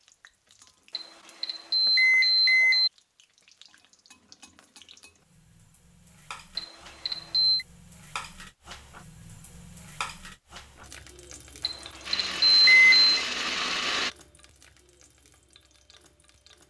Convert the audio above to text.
(no speech)